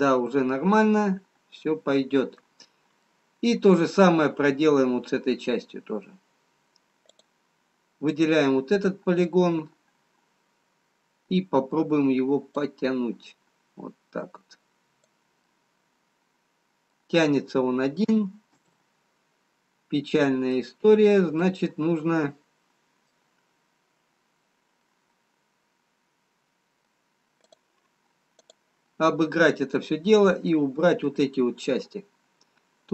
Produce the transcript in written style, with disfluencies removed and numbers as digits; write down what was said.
Да, уже нормально, все пойдет. И то же самое проделаем вот с этой частью тоже. Выделяем вот этот полигон и попробуем его потянуть. Вот так вот. Тянется он один. Печальная история. Значит, нужно обыграть это все дело и убрать вот эти вот части.